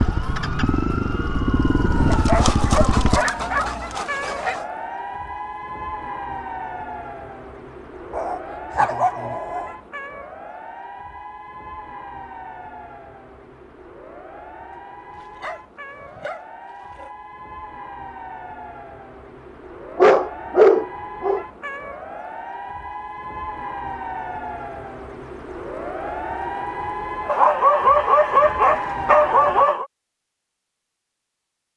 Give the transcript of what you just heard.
(no speech)